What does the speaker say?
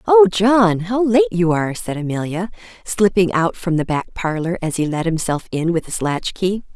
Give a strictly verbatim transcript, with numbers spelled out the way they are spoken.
"Oh, John, how late you are," said Amelia, slipping out from the back parlor as he let himself in with his latchkey.